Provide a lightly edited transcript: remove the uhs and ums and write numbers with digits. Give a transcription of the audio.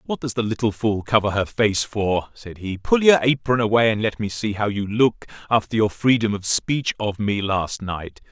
"What does the little fool cover her face for?" said he. "Pull your apron away and let me see how you look after your freedom of speech of me last night."